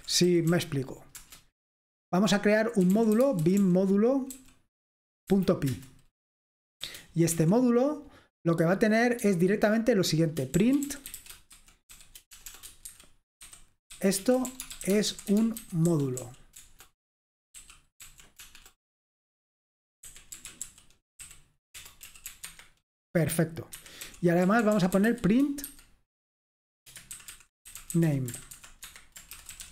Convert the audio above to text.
Si me explico. Vamos a crear un módulo bin módulo.py. Y este módulo lo que va a tener es directamente lo siguiente. Print. Esto es un módulo. Perfecto. Y además vamos a poner print name.